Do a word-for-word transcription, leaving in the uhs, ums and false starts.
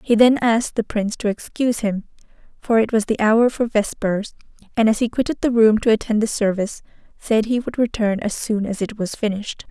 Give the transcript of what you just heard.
He then asked the prince to excuse him, for it was the hour for vespers, and as he quitted the room to attend the service, said he would return as soon as it was finished.